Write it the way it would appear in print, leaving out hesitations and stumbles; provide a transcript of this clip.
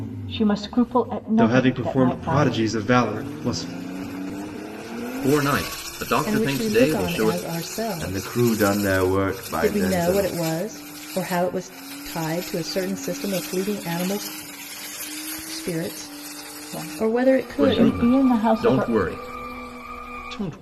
She must scruple at nothing. Though having performed prodigies of valor, must... Poor Knight. The doctor thinks Day will show us... And the crew done their work by then. Did we know what it was? Or how it was tied to a certain system of fleeting animals, spirits? Or whether it could be in the house of... Don't worry. Don't